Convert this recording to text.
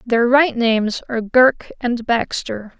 Their right names are Girk and Baxter.